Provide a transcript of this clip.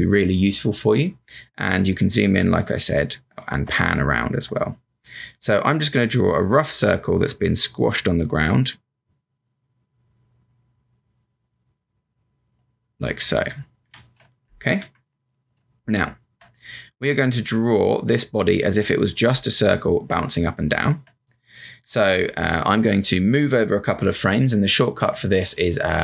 be really useful for you. And you can zoom in, like I said, and pan around as well. So I'm just going to draw a rough circle that's been squashed on the ground, like so. Okay. Now we are going to draw this body as if it was just a circle bouncing up and down. So I'm going to move over a couple of frames, and the shortcut for this is